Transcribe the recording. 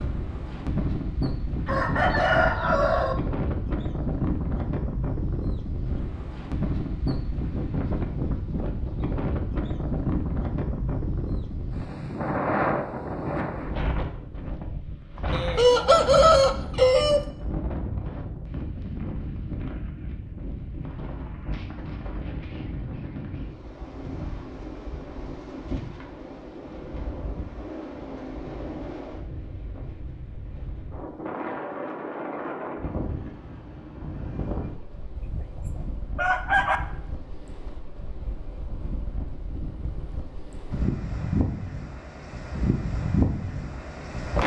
(no speech)